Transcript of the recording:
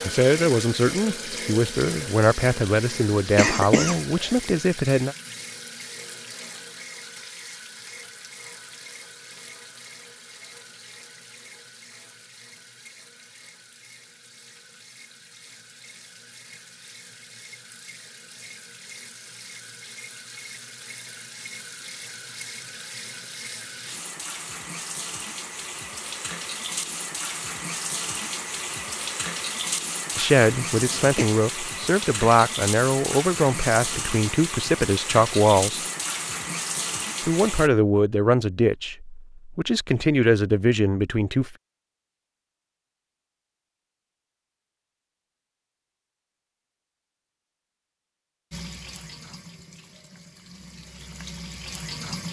I said I wasn't certain, he whispered, when our path had led us into a damp hollow, which looked as if it had not... The shed, with its slanting roof, served to block a narrow, overgrown path between two precipitous chalk walls. Through one part of the wood there runs a ditch, which is continued as a division between two